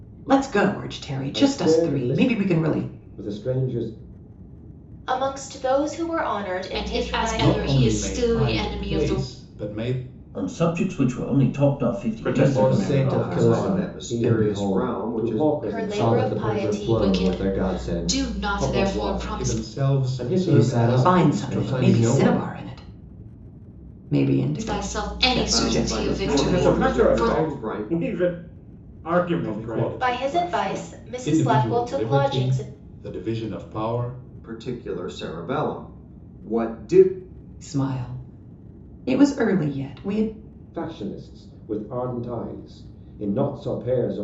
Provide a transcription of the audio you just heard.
Let's gorge, Terry. Just us three. Maybe we can really... With the strangers... Amongst those who were honored and his as ever, he is still the enemy of the... But made... On subjects which were only talked of 50 years ago. Saint of Kilon, that mysterious realm, which is her labor of piety, wicked. Do not therefore promise themselves. Find something, maybe Cinnabar in it. Maybe in thyself any certainty of victory. Even argument, right? By his advice, Mrs. Blackwell took lodgings. The division of power. Particular cerebellum. What did... Smile. It was early yet. We had... Fashionists with ardent eyes, in knots or pairs of